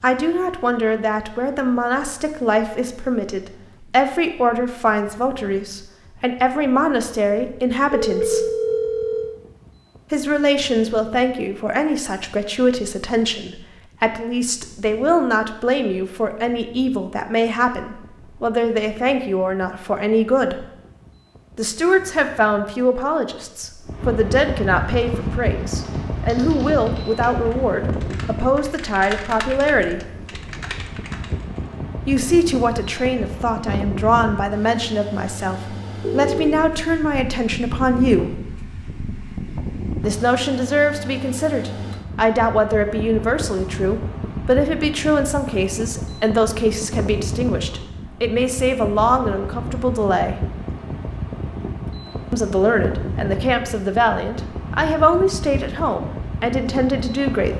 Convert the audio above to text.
I do not wonder that where the monastic life is permitted, every order finds votaries, and every monastery inhabitants. His relations will thank you for any such gratuitous attention. At least they will not blame you for any evil that may happen, whether they thank you or not for any good. The Stuarts have found few apologists, for the dead cannot pay for praise, and who will, without reward, oppose the tide of popularity? You see to what a train of thought I am drawn by the mention of myself. Let me now turn my attention upon you. This notion deserves to be considered. I doubt whether it be universally true, but if it be true in some cases, and those cases can be distinguished, it may save a long and uncomfortable delay. Of the learned and the camps of the valiant, I have only stayed at home, and intended to do great